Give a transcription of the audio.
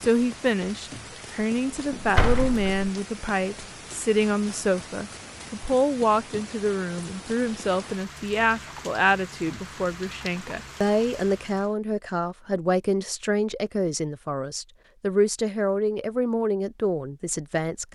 So he finished, turning to the fat little man with the pipe sitting on the sofa. The Pole walked into the room and threw himself in a theatrical attitude before Grushenka. They and the cow and her calf had wakened strange echoes in the forest, the rooster heralding every morning at dawn this advance